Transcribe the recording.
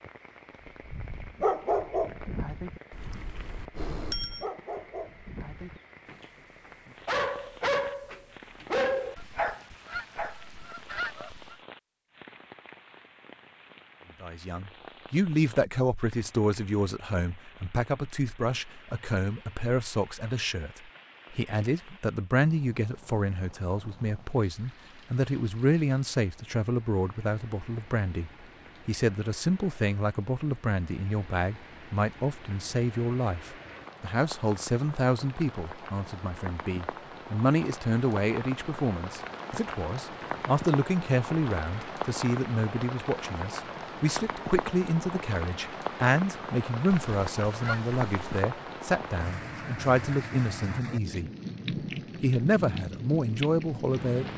I think dies young. You leave that cooperative stores of yours at home and pack up a toothbrush, a comb, a pair of socks and a shirt. He added that the brandy you get at foreign hotels was mere poison and that it was really unsafe to travel abroad without a bottle of brandy. He said that a simple thing like a bottle of brandy in your bag might often save your life. The house holds 7,000 people, answered my friend B, and money is turned away at each performance. As it was, after looking carefully round to see that nobody was watching us, we slipped quickly into the carriage and, making room for ourselves among the luggage there, sat down and tried to look innocent and easy. He had never had a more enjoyable holiday